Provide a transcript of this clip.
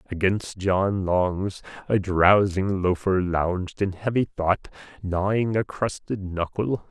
Against John Long's, a drowsing loafer lounged in heavy thought, gnawing a crusted knuckle.